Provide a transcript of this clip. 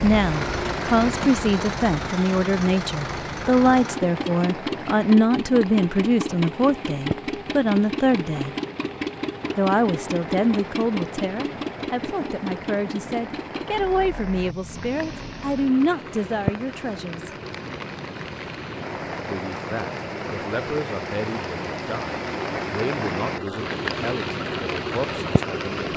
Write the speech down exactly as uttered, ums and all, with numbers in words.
Now, cause precedes effect in the order of nature. The lights, therefore, ought not to have been produced on the fourth day, but on the third day. Though I was still deadly cold with terror, I plucked up my courage and said, "Get away from me, evil spirit! I do not desire your treasures." Believe that, if lepers are buried when they die, rain will not visit the locality where their corpses have been deposited.